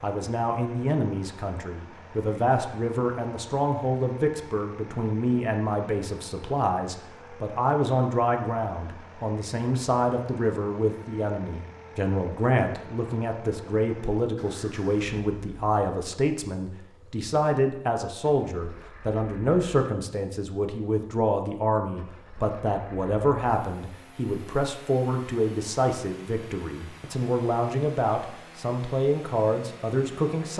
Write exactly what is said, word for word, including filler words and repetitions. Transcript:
I was now in the enemy's country, with a vast river and the stronghold of Vicksburg between me and my base of supplies, but I was on dry ground, on the same side of the river with the enemy. General Grant, looking at this grave political situation with the eye of a statesman, decided as a soldier that under no circumstances would he withdraw the army, but that whatever happened, he would press forward to a decisive victory. And were lounging about, some playing cards, others cooking